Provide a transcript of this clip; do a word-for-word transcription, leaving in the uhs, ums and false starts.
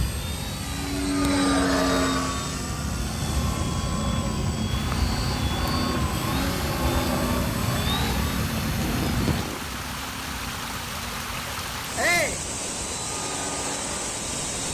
Hey!